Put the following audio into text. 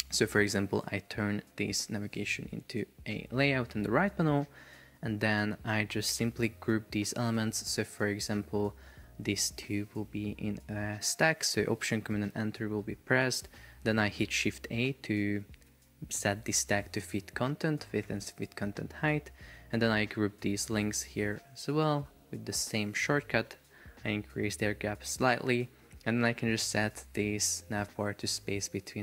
So for example, I turn this navigation into a layout in the right panel, and then I just simply group these elements. So for example, these two will be in a stack, so Option, Command and Enter will be pressed. Then I hit Shift A to set the stack to fit content width and fit content height, and then I group these links here as well with the same shortcut. I increase their gap slightly, and then I can just set this navbar to space between